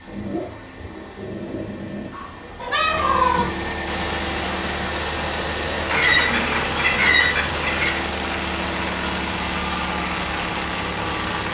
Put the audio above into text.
(no speech)